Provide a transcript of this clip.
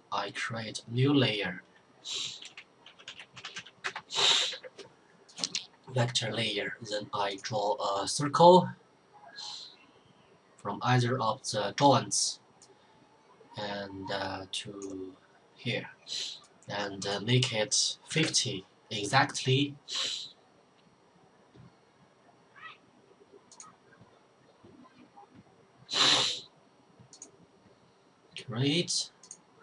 I create a new layer, vector layer. Then I draw a circle from either of the points and to here, and make it 50 exactly. Create